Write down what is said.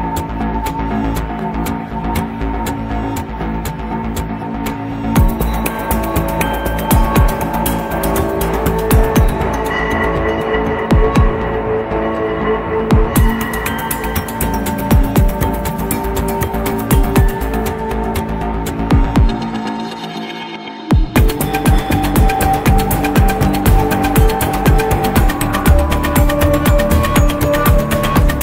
(no speech)